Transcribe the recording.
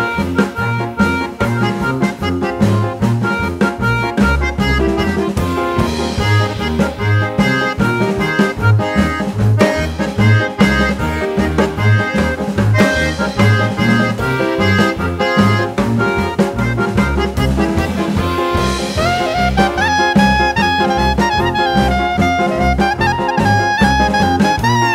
(no speech)